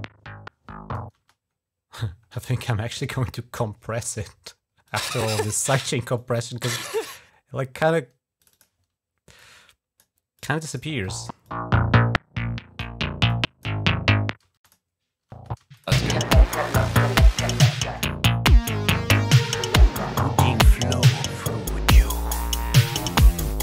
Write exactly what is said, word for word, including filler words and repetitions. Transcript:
I think I'm actually going to compress it after all this sidechain compression, because it like kind of kind of disappears. That's good.